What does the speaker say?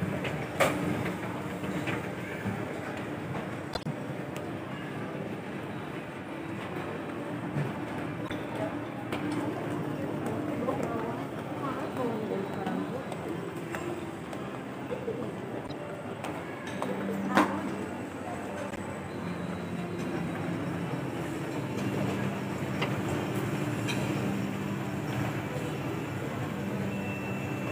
(no speech)